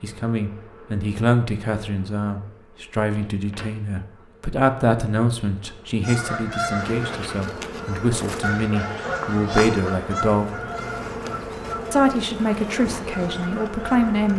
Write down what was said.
"He's coming," and he clung to Catherine's arm, striving to detain her. But at that announcement, she hastily disengaged herself and whistled to Minnie, who obeyed her like a dog. "Decide he should make a truce occasionally, or proclaim an end